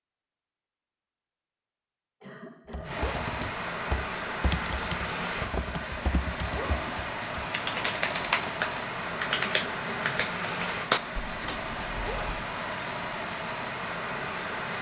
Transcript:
(no speech)